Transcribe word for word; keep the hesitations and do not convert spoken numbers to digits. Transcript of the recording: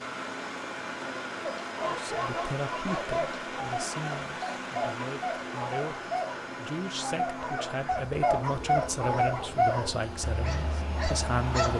Therapeutae, the symbols of the late Maorite Jewish sect which had abated much of its reverence for the Mosaic ceremonies, was handed over the